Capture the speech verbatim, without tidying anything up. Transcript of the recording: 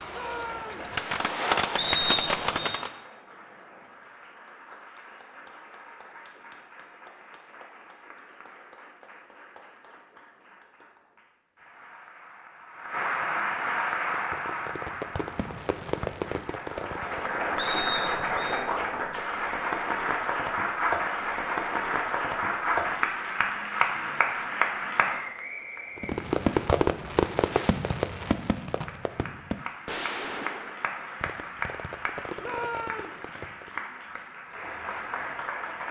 (no speech)